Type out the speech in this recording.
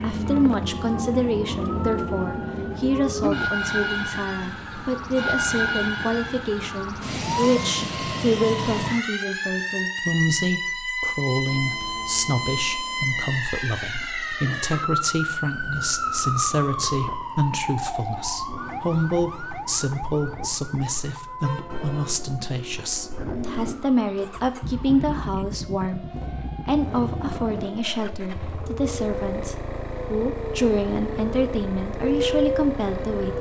After much consideration, therefore, he resolved on serving Sarah, but with a certain qualification, which he will presently refer to. Clumsy, crawling, snobbish, and comfort-loving. Integrity, frankness, sincerity, and truthfulness. Humble, simple, submissive, and unostentatious. Has the merit of keeping the house warm and of affording a shelter to the servants who, during an entertainment, are usually compelled to wait